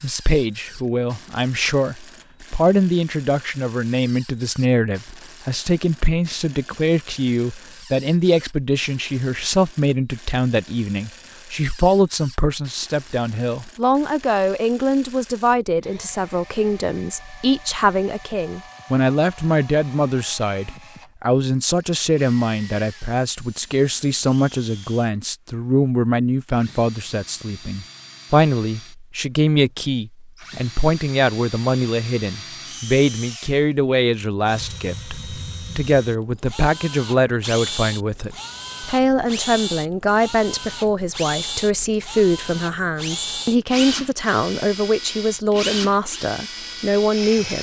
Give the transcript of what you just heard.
Miss Page, who will, I am sure, pardon the introduction of her name into this narrative, has taken pains to declare to you that in the expedition she herself made into town that evening, she followed some person's step downhill. Long ago, England was divided into several kingdoms, each having a king. When I left my dead mother's side, I was in such a state of mind that I passed with scarcely so much as a glance the room where my newfound father sat sleeping. Finally, she gave me a key, and pointing out where the money lay hidden, bade me carry it away as her last gift, together with the package of letters I would find with it. Pale and trembling, Guy bent before his wife to receive food from her hands. When he came to the town over which he was lord and master, no one knew him.